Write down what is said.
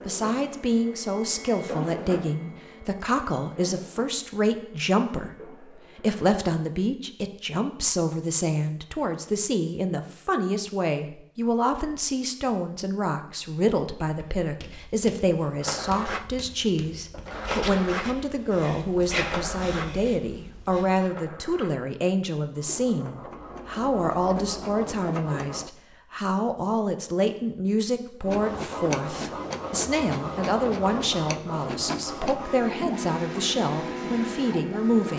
Besides being so skillful at digging, the cockle is a first-rate jumper. If left on the beach, it jumps over the sand towards the sea in the funniest way. You will often see stones and rocks riddled by the piddock as if they were as soft as cheese. But when we come to the girl who is the presiding deity, or rather the tutelary angel of the scene, how are all discords harmonized? How all its latent music poured forth. The snail and other one-shelled mollusks poke their heads out of the shell when feeding or moving.